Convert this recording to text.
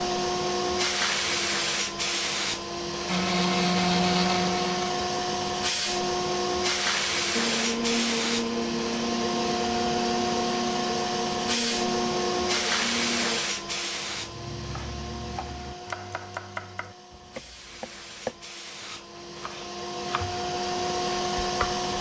(no speech)